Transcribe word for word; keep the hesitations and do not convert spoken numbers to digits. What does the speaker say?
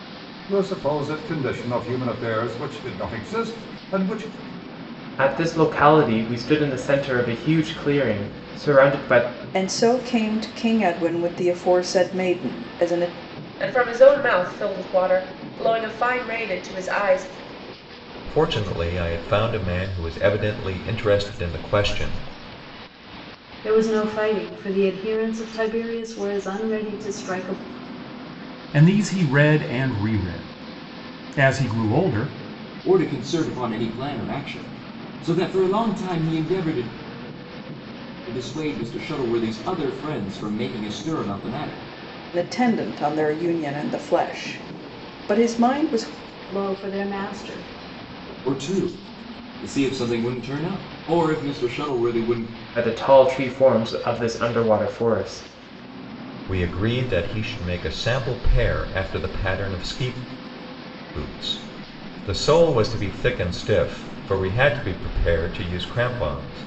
to a supposed condition of human affairs which did not exist, and which... At this locality we stood in the centre of a huge clearing, surrounded by... And so came to King Edwin with the aforesaid maiden, as an... And from his own mouth filled with water, blowing a fine rain into his eyes. Fortunately, I had found a man who was evidently interested in the question. There was no fighting, for the adherents of Tiberius were as unready to strike a... And these he read and reread. As he grew older... Or to concert upon any plan or action, so that for a long time he endeavored to, to dissuade Mister Shuttleworthy's other friends from making a stir about the matter. An attendant on their union in the flesh. But his mind was low for their master. Or two, to see if something wouldn't turn up, or if Mister Shuttleworthy wouldn't... At the tall tree forms of this underwater forest. We agreed that he should make a sample pair after the pattern of ski boots. The sole was to be thick and stiff, for we had to be prepared to use crampons.